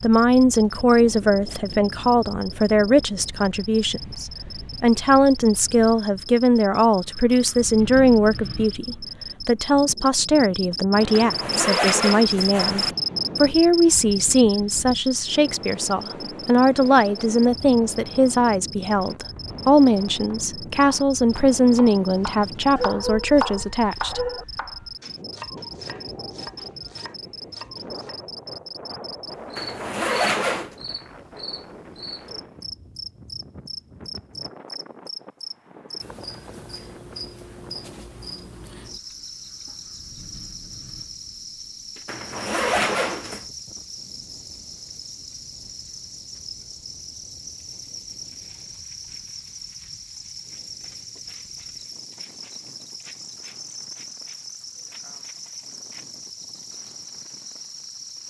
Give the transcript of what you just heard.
The mines and quarries of Earth have been called on for their richest contributions, and talent and skill have given their all to produce this enduring work of beauty that tells posterity of the mighty acts of this mighty man. For here we see scenes such as Shakespeare saw, and our delight is in the things that his eyes beheld. All mansions, castles, and prisons in England have chapels or churches attached.